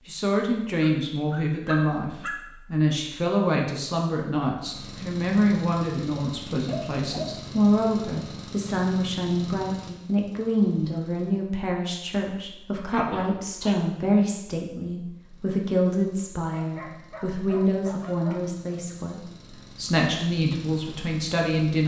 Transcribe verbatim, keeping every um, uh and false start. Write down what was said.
She saw it in dreams more vivid than life, and as she fell away to slumber at nights, her memory wandered in all its pleasant places. Moreover, the sun was shining brightly, and it gleamed over a new parish church of cut white stone, very stately, with a gilded spire, with windows of wondrous lacework. Snatched in the intervals between study and dinner,